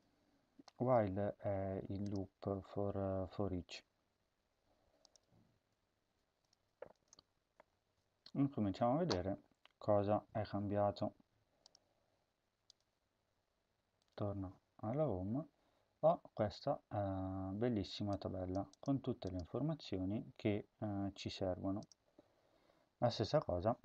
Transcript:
While è il loop for each. Cominciamo a vedere cosa è cambiato. Torno alla home, ho questa bellissima tabella con tutte le informazioni che ci servono. La stessa cosa